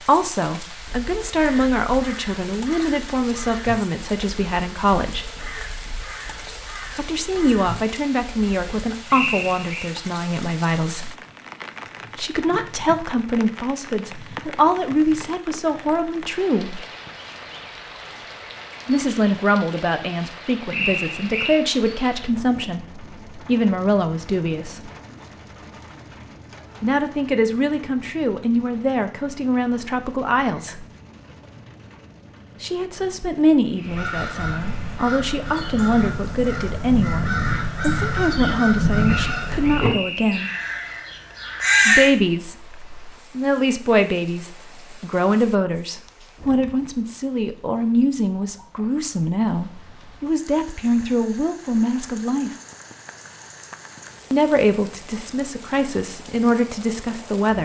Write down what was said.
Also, I'm going to start among our older children a limited form of self-government such as we had in college. After seeing you off, I turned back to New York with an awful wanderthirst gnawing at my vitals. She could not tell comforting falsehoods, and all that Ruby said was so horribly true. Mrs. Lynde grumbled about Anne's frequent visits and declared she would catch consumption. Even Marilla was dubious. Now to think it has really come true, and you are there, coasting around those tropical isles. She had so spent many evenings that summer, although she often wondered what good it did anyone, and sometimes went home deciding that she could not go again. Babies, at least boy babies, grow into voters. What had once been silly or amusing was gruesome now. It was death peering through a willful mask of life. Never able to dismiss a crisis in order to discuss the weather.